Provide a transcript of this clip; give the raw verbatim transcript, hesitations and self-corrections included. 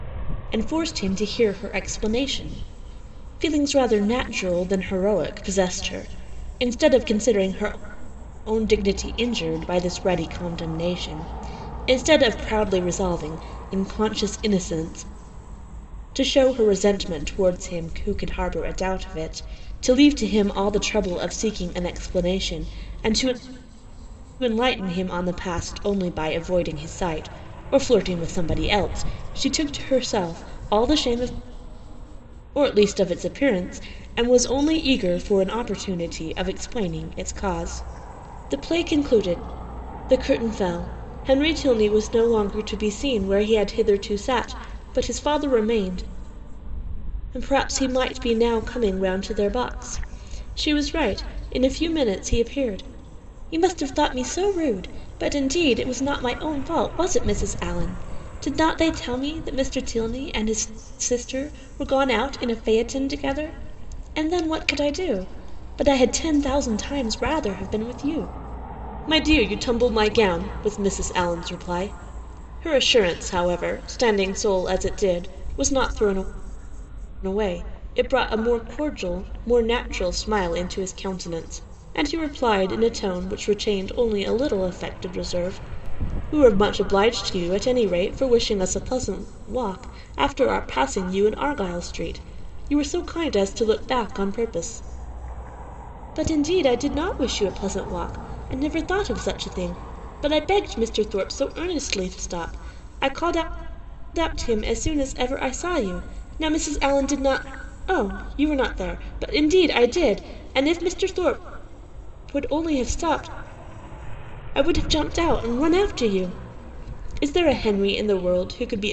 and forced him to hear her explanation. Feelings rather natural than heroic possessed her. Instead of considering her own dignity injured by this ready condemnation, instead of proudly resolving, in conscious innocence, to show her resentment towards him who could harbour a doubt of it, to leave to him all the trouble of seeking an explanation, and to enlighten him on the past only by avoiding his sight, or flirting with somebody else, she took to herself all the shame of, or at least of its appearance, and was only eager for an opportunity of explaining its cause. The play concluded. The curtain fell. Henry Tilney was no longer to be seen where he had hitherto sat, but his father remained, and perhaps he might be now coming round to their box. She was right. In a few minutes he appeared. "You must have thought me so rude, but indeed it was not my own fault, was it, Missus Allen? Did not they tell me that Mister Tilney and his sister were gone out in a phaeton together? And then what could I do? But I had ten thousand times rather have been with you." "My dear, you tumbled my gown," was Missus Allen's reply. Her assurance, however, standing sole as it did, was not thrown away. It brought a more cordial, more natural smile into his countenance, and he replied in a tone which retained only a little affected reserve, "We were much obliged to you, at any rate, for wishing us a pleasant walk after our passing you in Argyle Street. You were so kind as to look back on purpose." "But indeed I did not wish you a pleasant walk. I never thought of such a thing. But I begged Mister Thorpe so earnestly to stop. I called out, out to him as soon as ever I saw you. Now Missus Allen did not... Oh, you were not there. But indeed I did. And if Mister Thorpe would only have stopped, I would have jumped out and run after you. Is there a Henry in the world who could be